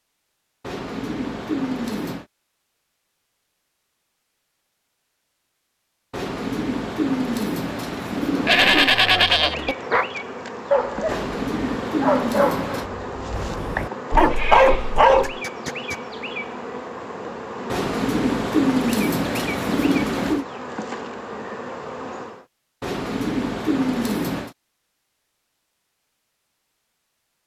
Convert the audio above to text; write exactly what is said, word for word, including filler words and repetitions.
(no speech)